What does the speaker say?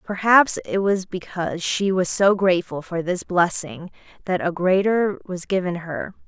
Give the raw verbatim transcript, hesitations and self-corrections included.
Perhaps it was because she was so grateful for this blessing that a greater was given her.